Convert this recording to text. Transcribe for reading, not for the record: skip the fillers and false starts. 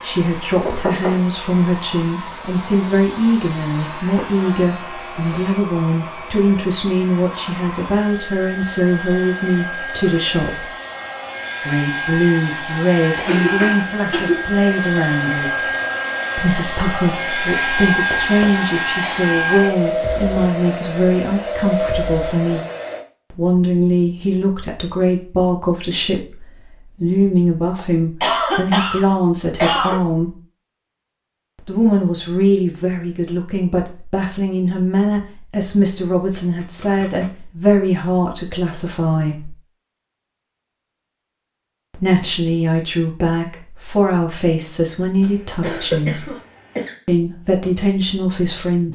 She had dropped her hands from her chin and seemed very eager now, more eager than the other one, to interest me in what she had about her, and so hold me to the shop. Red, blue, red and green flashes played around it. Mrs. Puckett would think it strange if she saw where, and might make it very uncomfortable for me. Wonderingly he looked at the great bulk of the ship looming above him, then he glanced at his arm. The woman was really very good looking, but baffling in her manner, as Mr. Robertson had said, and very hard to classify. Naturally I drew back, for our faces were nearly touching in that detention of his friends.